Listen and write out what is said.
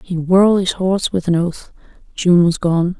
He whirled his horse with an oath. June was gone.